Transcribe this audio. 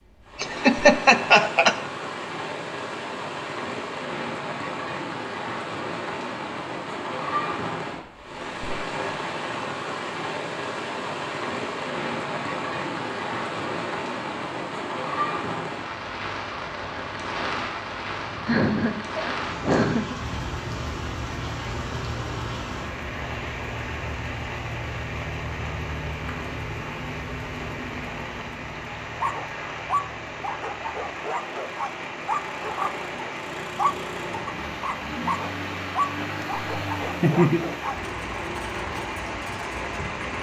(no speech)